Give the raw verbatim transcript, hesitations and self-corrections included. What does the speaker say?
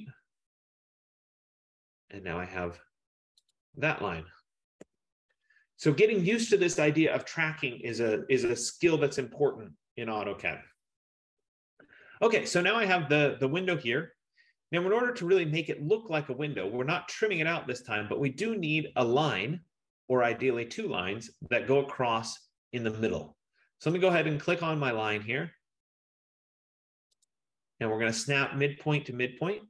And now I have that line. So getting used to this idea of tracking is a, is a skill that's important in AutoCAD. Okay, so now I have the, the window here. Now, in order to really make it look like a window, we're not trimming it out this time, but we do need a line, or ideally two lines, that go across in the middle. So let me go ahead and click on my line here. And we're going to snap midpoint to midpoint.